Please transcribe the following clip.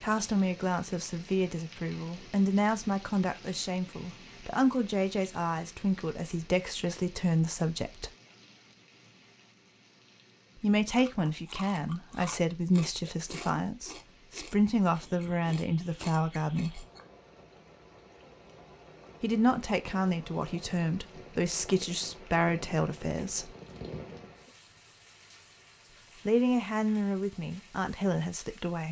cast on me a glance of severe disapproval, and denounced my conduct as shameful, but Uncle JJ's eyes twinkled as he dexterously turned the subject. "You may take one if you can," I said with mischievous defiance, sprinting off the veranda into the flower garden. He did not take kindly to what he termed those skittish sparrow-tailed affairs. Leaving a hand mirror with me, Aunt Helen had slipped away.